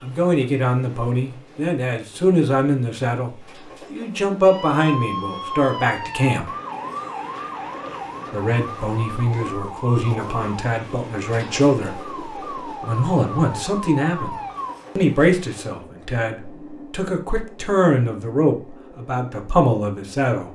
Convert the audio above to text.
I'm going to get on the pony. Then as soon as I'm in the saddle, you jump up behind me and we'll start back to camp. The red bony fingers were closing upon Tad Butler's right shoulder, when all at once something happened. He braced himself, and Tad took a quick turn of the rope about the pommel of his saddle.